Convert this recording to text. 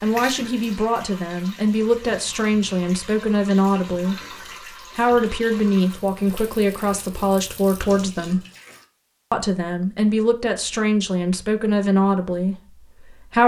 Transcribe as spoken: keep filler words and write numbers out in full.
And why should he be brought to them, and be looked at strangely and spoken of inaudibly? Howard appeared beneath, walking quickly across the polished floor towards them. Brought to them, and be looked at strangely and spoken of inaudibly.